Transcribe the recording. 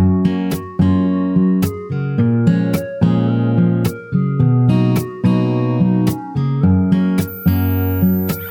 (no speech)